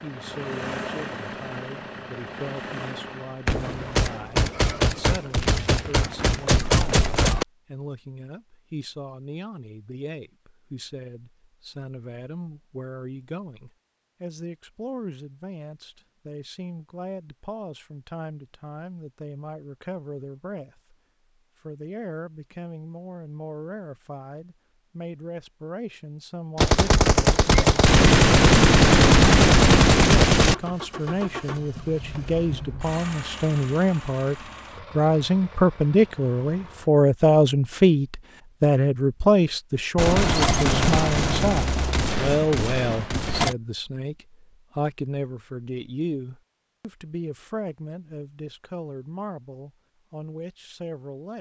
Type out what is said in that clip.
He was so wretched and tired that he fell from this wide run and died. Suddenly he heard someone calling, and looking up he saw Neeanee, the ape, who said, "Son of Adam, where are you going?" As the explorers advanced they seemed glad to pause from time to time that they might recover their breath, for the air, becoming more and more rarefied, made respiration somewhat difficult. The consternation with which he gazed upon the stony rampart, rising perpendicularly for 1,000 feet, that had replaced the shores of the smiling south. "Well, well," said the snake, "I could never forget you." It proved to be a fragment of discolored marble, on which several letters